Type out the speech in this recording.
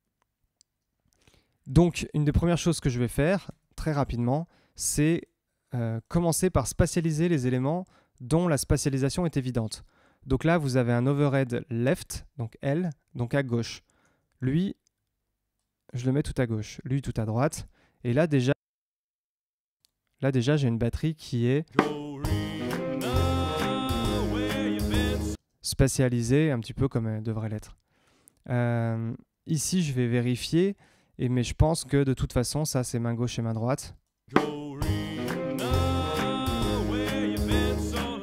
Donc, une des premières choses que je vais faire très rapidement, c'est commencer par spatialiser les éléments dont la spatialisation est évidente. Donc là, vous avez un overhead left, donc L, donc à gauche. Lui, je le mets tout à gauche, lui tout à droite. Et là déjà j'ai une batterie qui est spatialisée, un petit peu comme elle devrait l'être. Ici, je vais vérifier, mais je pense que de toute façon, ça c'est main gauche et main droite.